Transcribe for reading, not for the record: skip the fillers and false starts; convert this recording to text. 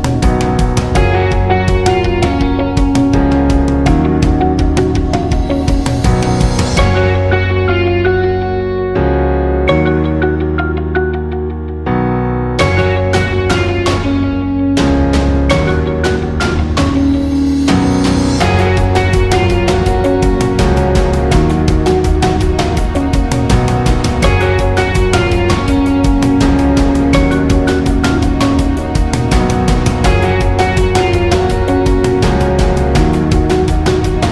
(no speech)